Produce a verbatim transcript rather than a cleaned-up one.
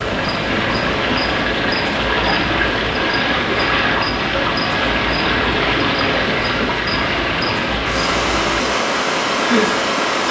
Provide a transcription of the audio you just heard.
(no speech)